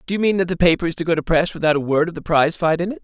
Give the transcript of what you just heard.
Do you mean that the paper is to go to press without a word of the prize fight in it?